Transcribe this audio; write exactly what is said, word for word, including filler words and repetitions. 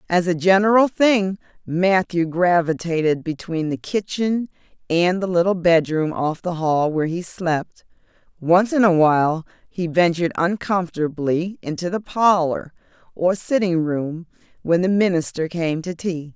As a general thing, Matthew gravitated between the kitchen and the little bedroom off the hall where he slept. Once in a while, he ventured uncomfortably into the parlor or sitting room when the minister came to tea.